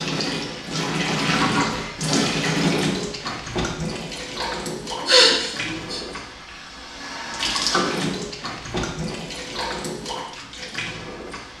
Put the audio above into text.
(no speech)